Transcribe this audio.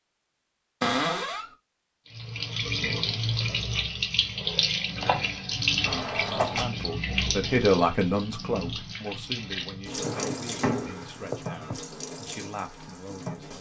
That hid her like a nun's cloak. Will soon be when you see baby being stretched out. And she laughed melodiously.